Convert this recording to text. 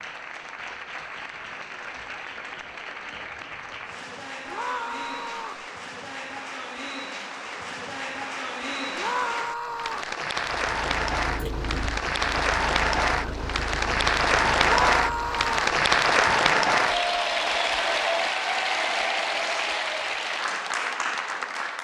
(no speech)